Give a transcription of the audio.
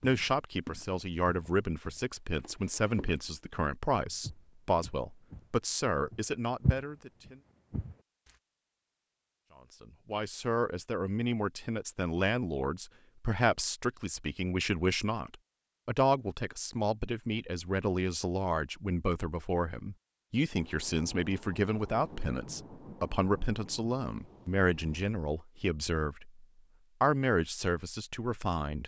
No shopkeeper sells a yard of ribbon for 6p when 7p is the current price. Boswell. But, sir, is it not better that 10... Johnson. Why, sir, as there are many more tenants than landlords, perhaps, strictly speaking, we should wish not. A dog will take a small bit of meat as readily as a large, when both are before him. You think your sins may be forgiven without penance, upon repentance alone. Marriage in general, he observed. Our marriage service is too refined.